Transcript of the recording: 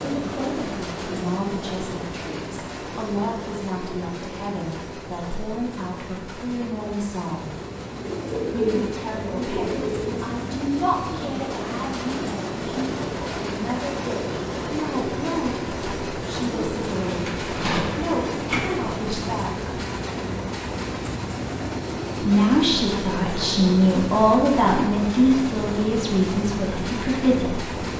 In the corner, long chestnut trees. A lark is now flew up to heaven, while pouring out her clear morning song. You eternal heavens, I do not care to have you as a pupil another day. No, no, she whispers away. No, I cannot wish that. Now she thought she knew all about Missy Sylvia's reasons for the secret visit.